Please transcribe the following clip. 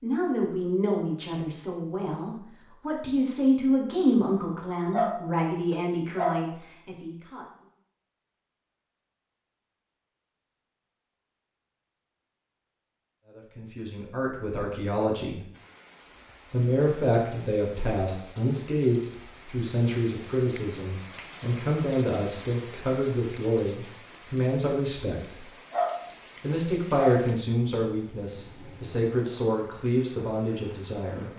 Now that we know each other so well, what do you say to a game, Uncle Clem?" Raggedy Andy cried, as he caught of confusing art with archaeology. The mere fact that they have passed unscathed through centuries of criticism and come down to us still covered with glory commands our respect. The mystic fire consumes our weakness, the sacred sword cleaves the bondage of desire.